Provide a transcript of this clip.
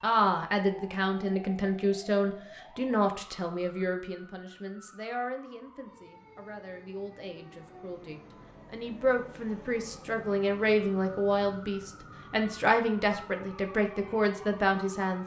"Ah," added the Count in a contemptuous tone, "do not tell me of European punishments; they are in the infancy, or rather the old age, of cruelty." And he broke from the priest, struggling and raving like a wild beast, and striving desperately to break the cords that bound his hands.